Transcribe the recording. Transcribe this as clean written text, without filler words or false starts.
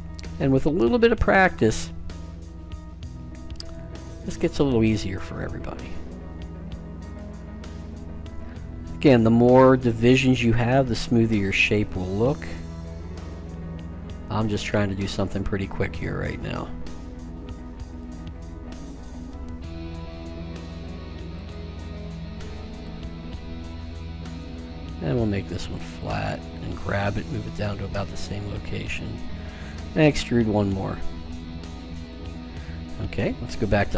And with a little bit of practice, this gets a little easier for everybody. Again, the more divisions you have, the smoother your shape will look. I'm just trying to do something pretty quick here right now. And we'll make this one flat and grab it, move it down to about the same location. And extrude one more. Okay, let's go back to